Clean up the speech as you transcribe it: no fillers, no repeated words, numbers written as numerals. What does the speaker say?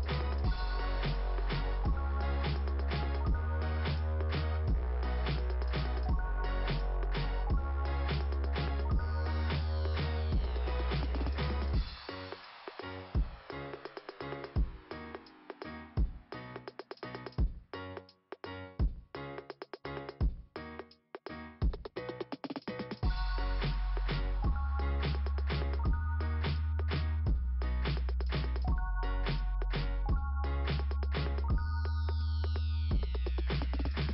(no speech)